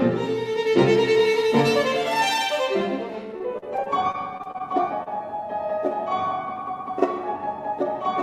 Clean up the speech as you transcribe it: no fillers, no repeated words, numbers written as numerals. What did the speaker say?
(no speech)